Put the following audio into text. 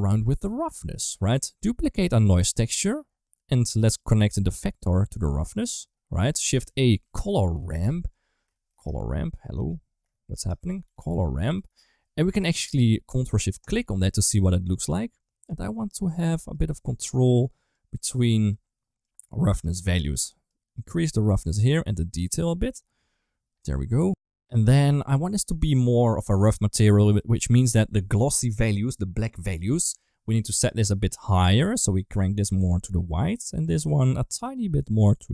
around with the roughness, right? Duplicate our noise texture and let's connect the vector to the roughness, right? Shift A, color ramp, hello, what's happening? Color ramp. And we can actually Ctrl-Shift click on that to see what it looks like. And I want to have a bit of control between roughness values. Increase the roughness here and the detail a bit. There we go. And then I want this to be more of a rough material, which means that the glossy values, the black values, we need to set this a bit higher. So we crank this more to the white and this one a tiny bit more to